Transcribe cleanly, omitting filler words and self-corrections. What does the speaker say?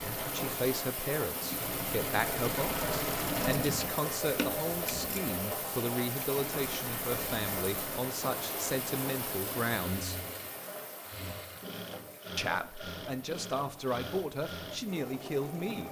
She face her parents, get back her box, and disconcert the whole scheme for the rehabilitation of her family on such sentimental grounds. Chap, and just after I bought her, she nearly killed me.